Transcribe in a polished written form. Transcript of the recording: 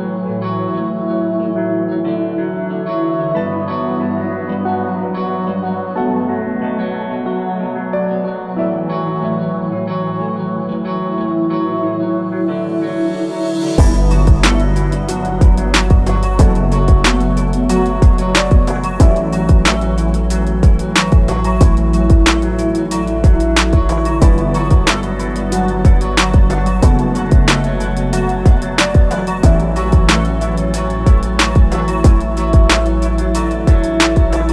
(no speech)